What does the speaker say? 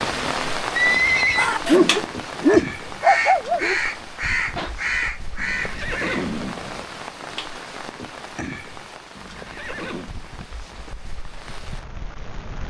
(no speech)